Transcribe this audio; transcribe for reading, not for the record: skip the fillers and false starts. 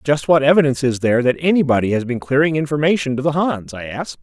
Just what evidence is there that anybody has been clearing information to the Hans? I asked.